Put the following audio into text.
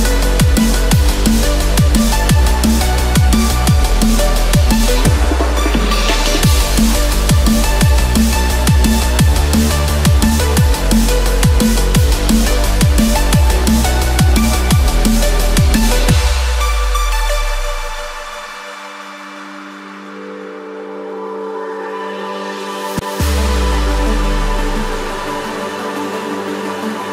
(no speech)